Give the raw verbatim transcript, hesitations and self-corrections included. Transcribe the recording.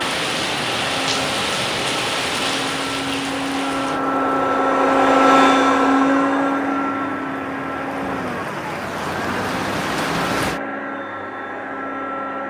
(no speech)